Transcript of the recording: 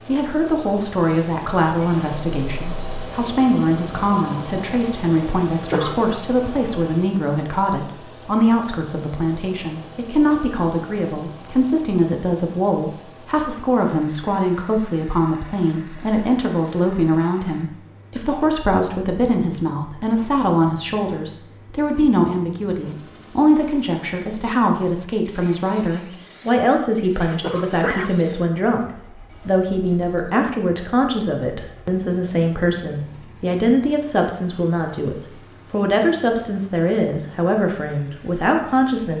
He had heard the whole story of that collateral investigation, how Spangler and his comrades had traced Henry Poindexter's horse to the place where the Negro had caught it, on the outskirts of the plantation. It cannot be called agreeable, consisting as it does of wolves, half a score of them squatting closely upon the plain, and at intervals loping around him. If the horse browsed with a bit in his mouth and a saddle on his shoulders, there would be no ambiguity, only the conjecture as to how he had escaped from his rider. Why else is he punished for the fact he commits when drunk? Though he be never afterwards conscious of it, into the same person. The identity of substance will not do it. For whatever substance there is, however framed, without consciousness